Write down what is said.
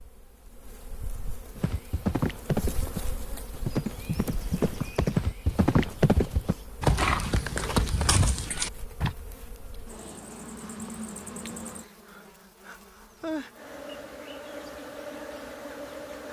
(no speech)